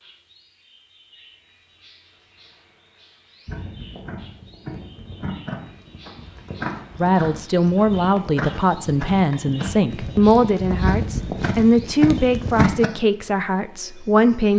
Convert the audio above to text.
Rattled still more loudly the pots and pans in the sink. Molded in hearts, and the two big frosted cakes are hearts, one pink